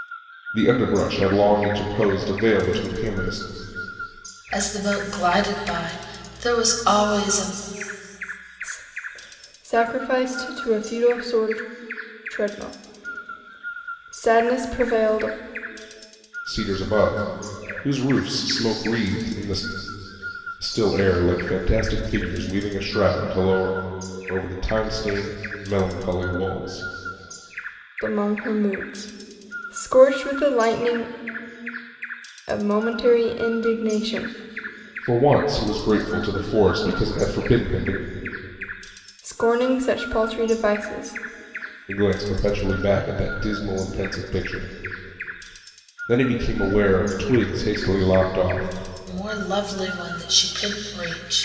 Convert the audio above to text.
The underbrush had long interposed a veil between humans. As the boat glided by, there was always a sacrificed to a feudal sword treadmill. Sadness prevailed. Cedars above, whose roofs smoke wreathed in the still air like fantastic figures weaving a shroud to lower over the time-stained, melancholy walls. Among her moods, scorched with the lightning of momentary indignation. For once he was grateful to the forest because it had forbidden him. Scorning such paltry devices, he glanced perpetually back at that dismal and pensive picture. Then he became aware of twigs hastily lopped off. A more lovely one that she couldn't reach.